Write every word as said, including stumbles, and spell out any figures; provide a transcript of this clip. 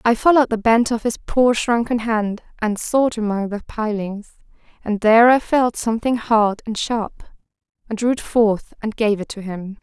I followed the bend of his poor shrunken hand and sought among the pilings, and there I felt something hard and sharp. I drew it forth and gave it to him.